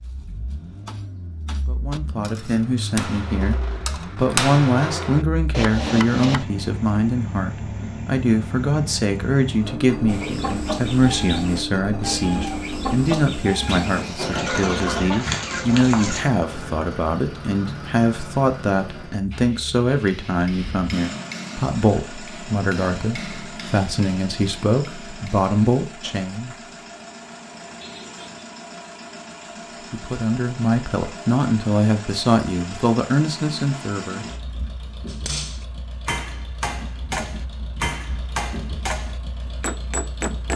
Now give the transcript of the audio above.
But one thought of him who sent me here, but one last lingering care for your own peace of mind and heart, I do, for God's sake, urge you to give me. Have mercy on me, sir, I beseech, and do not pierce my heart with such appeals as these. You know you have thought about it, and have thought that, and think so every time you come here. Hot bolt, muttered Arthur, fastening as he spoke. Bottom bolt, chain. You put under my pillow, not until I have besought you with all the earnestness and fervor.